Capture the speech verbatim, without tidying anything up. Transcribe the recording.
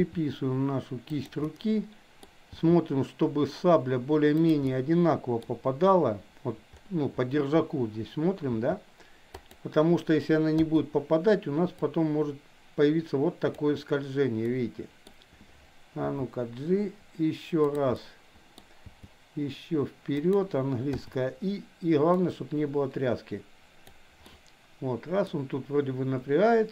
Выписываем нашу кисть руки. Смотрим, чтобы сабля более-менее одинаково попадала. Вот, ну, по держаку здесь смотрим, да? Потому что если она не будет попадать, у нас потом может появиться вот такое скольжение, видите? А ну-ка, джи, еще раз. Еще вперед, английская и. И главное, чтобы не было тряски. Вот, раз он тут вроде бы напрягается.